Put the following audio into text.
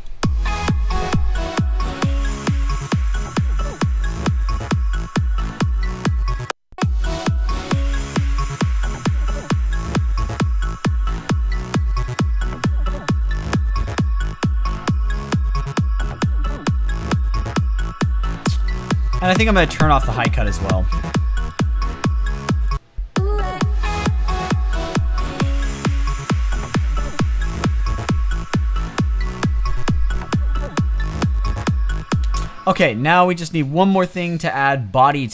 And I think I'm going to turn off the high cut as well. Okay, now we just need one more thing to add body